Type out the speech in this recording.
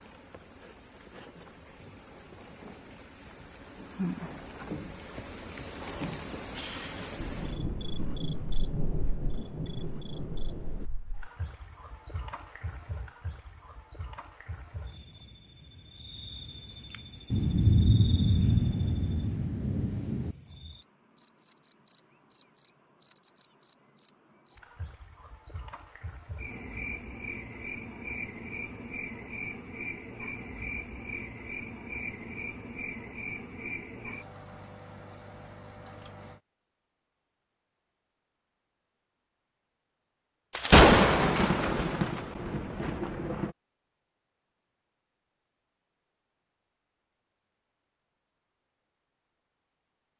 (no speech)